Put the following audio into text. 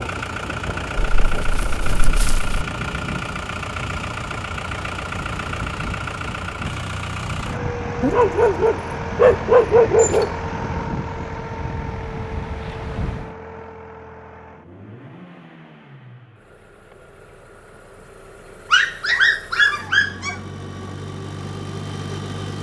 (no speech)